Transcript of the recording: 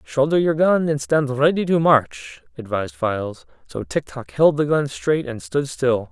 "Shoulder your gun and stand ready to march," advised Files, so Tick-Tock held the gun straight and stood still.